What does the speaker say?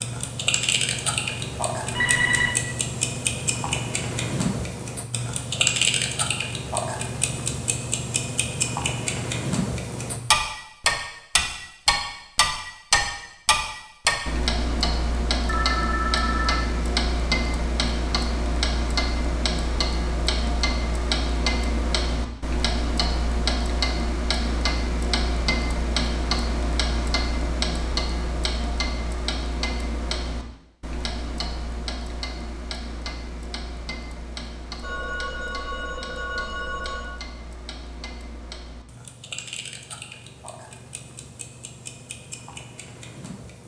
(no speech)